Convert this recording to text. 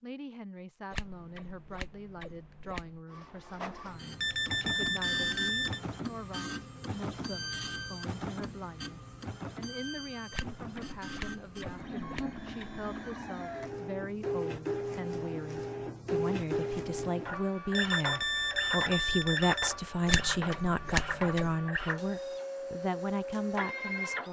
Lady Henry sat alone in her brightly lighted drawing room for some time. She could neither read, nor write, nor sew, owing to her blindness, and in the reaction from her passion of the afternoon she felt herself very old and weary. He wondered if he disliked Will being there, or if he were vexed to find that she had not got further on with her work. "That when I come back from this